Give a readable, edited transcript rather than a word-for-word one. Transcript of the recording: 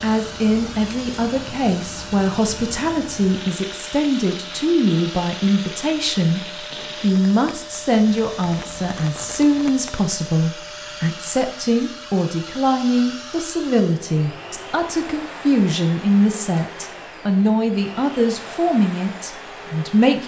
As in every other case where hospitality is extended to you by invitation, you must send your answer as soon as possible, accepting or declining for civility. Utter confusion in the set, annoy the others forming it, and make